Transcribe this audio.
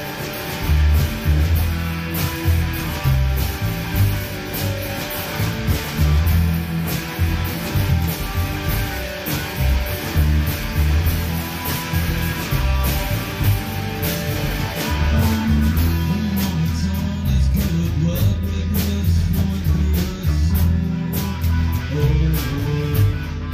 (no speech)